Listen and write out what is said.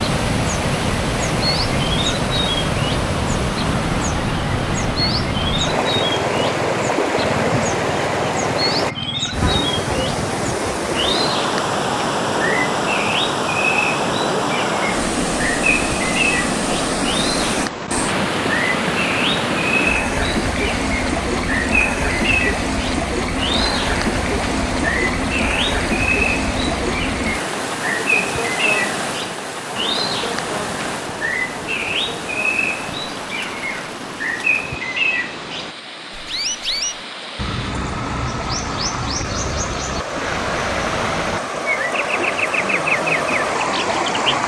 (no speech)